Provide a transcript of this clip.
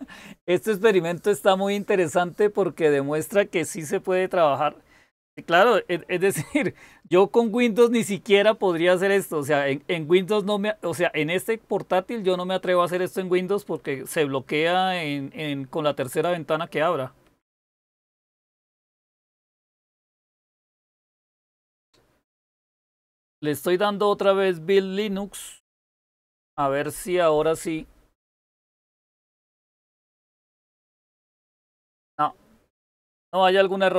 Este experimento está muy interesante porque demuestra que sí se puede trabajar. Claro, es decir, yo con Windows ni siquiera podría hacer esto. O sea, en Windows no me, o sea, en este portátil yo no me atrevo a hacer esto en Windows porque se bloquea con la tercera ventana que abra. Le estoy dando otra vez Build Linux. A ver si ahora sí. No hay algún error.